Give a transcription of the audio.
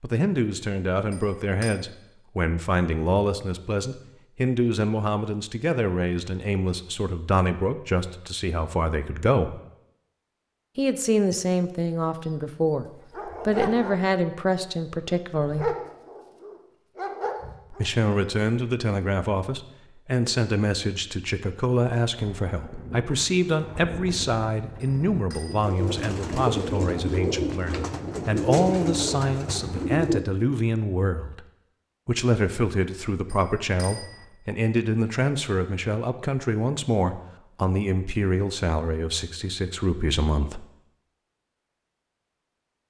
But the Hindus turned out and broke their heads. When finding lawlessness pleasant, Hindus and Mohammedans together raised an aimless sort of Donnybrook just to see how far they could go. He had seen the same thing often before, but it never had impressed him particularly. Michel returned to the telegraph office and sent a message to Chica-Cola asking for help. I perceived on every side innumerable volumes and repositories of ancient learning, and all the science of the antediluvian world. Which letter filtered through the proper channel and ended in the transfer of Michel up country once more on the imperial salary of 66 rupees a month.